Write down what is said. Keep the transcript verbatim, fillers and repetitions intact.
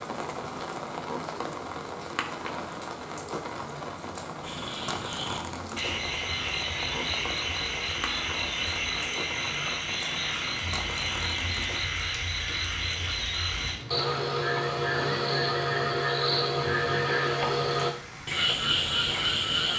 (no speech)